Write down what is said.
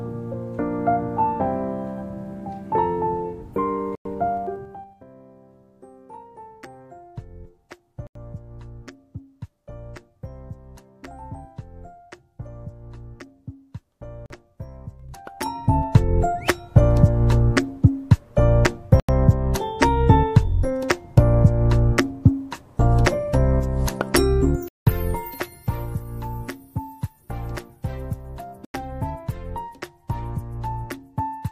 (no speech)